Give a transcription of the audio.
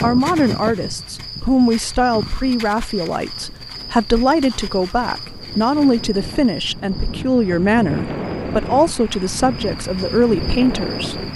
Our modern artists, whom we style pre-Raphaelites, have delighted to go back, not only to the finish and peculiar manner, but also to the subjects of the early painters,